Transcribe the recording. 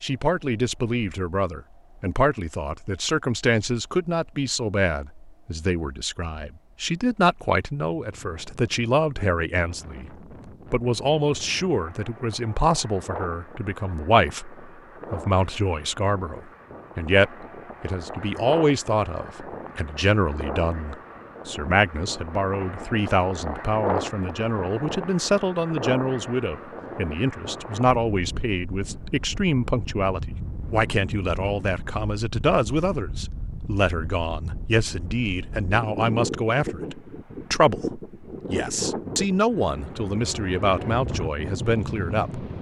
She partly disbelieved her brother, and partly thought that circumstances could not be so bad as they were described. She did not quite know at first that she loved Harry Annesley, but was almost sure that it was impossible for her to become the wife of Mountjoy Scarborough. And yet, it has to be always thought of, and generally done. Sir Magnus had borrowed £3,000 from the General, which had been settled on the General's widow, and the interest was not always paid with extreme punctuality. Why can't you let all that come as it does with others? Letter gone. Yes, indeed, and now I must go after it. Trouble. Yes. See no one till the mystery about Mountjoy has been cleared up.